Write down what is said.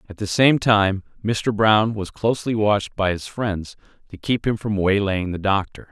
At the same time, Mr. Brown was closely watched by his friends to keep him from waylaying the doctor.